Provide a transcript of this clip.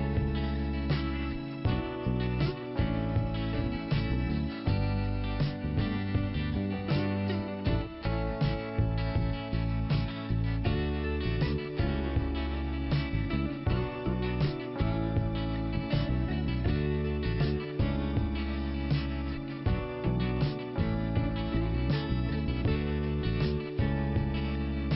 (no speech)